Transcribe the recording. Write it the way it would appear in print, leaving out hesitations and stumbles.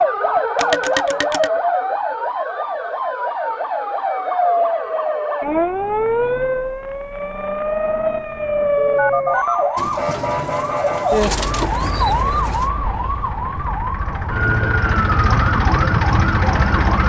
(no speech)